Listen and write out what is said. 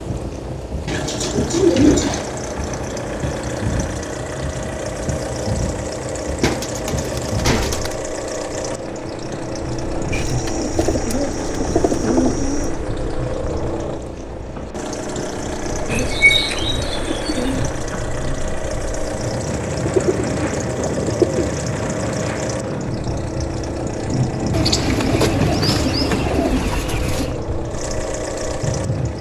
(no speech)